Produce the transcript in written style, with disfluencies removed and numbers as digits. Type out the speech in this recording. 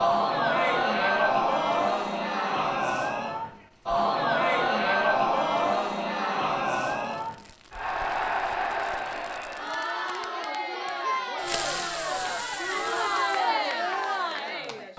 (no speech)